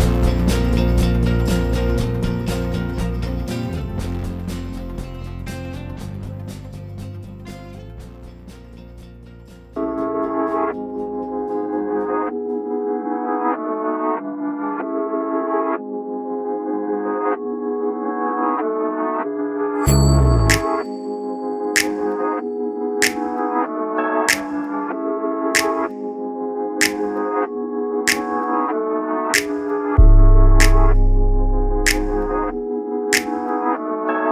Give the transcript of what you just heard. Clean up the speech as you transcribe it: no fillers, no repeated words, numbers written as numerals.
(no speech)